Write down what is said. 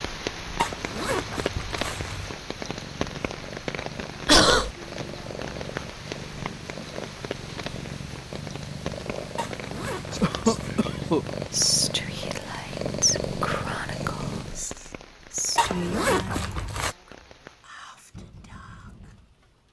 Streetlight Chronicles. Streetlight.